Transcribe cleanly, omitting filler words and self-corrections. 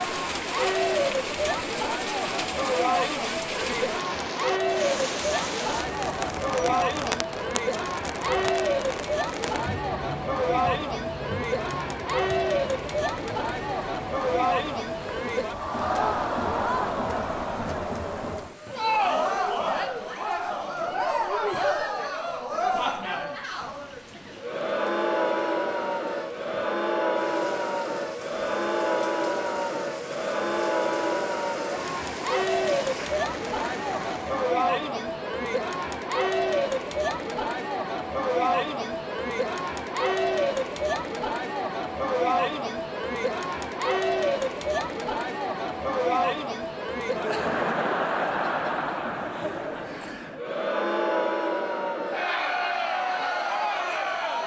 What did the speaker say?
(no speech)